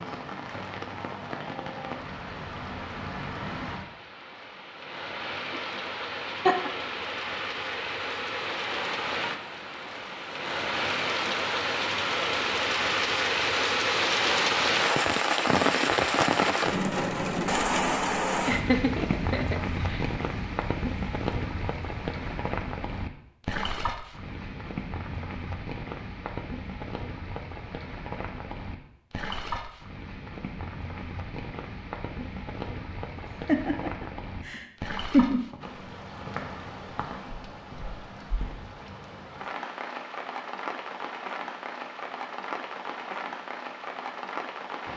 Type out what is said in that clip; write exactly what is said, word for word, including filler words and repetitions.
(no speech)